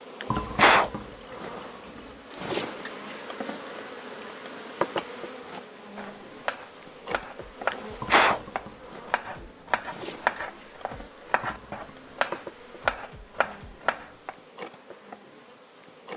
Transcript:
(no speech)